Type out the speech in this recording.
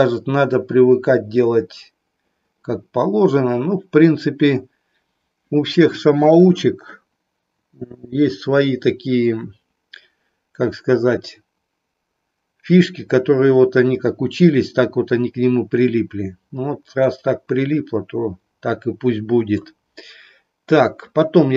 Скажут, надо привыкать делать как положено. Ну, в принципе, у всех самоучек есть свои такие, как сказать, фишки, которые вот они как учились, так вот они к нему прилипли. Ну вот раз так прилипло, то так и пусть будет. Так, потом